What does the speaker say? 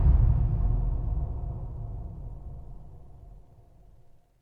(no speech)